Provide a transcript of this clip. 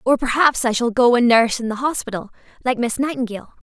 Or perhaps I shall go and nurse in the hospital, like Miss Nightingale.